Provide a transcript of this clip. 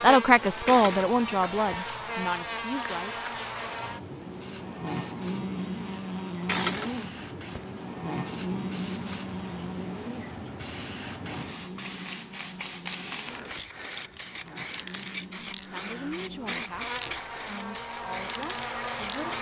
That'll crack a skull, but it won't draw blood. Not if she's right. Sounded unusual, huh?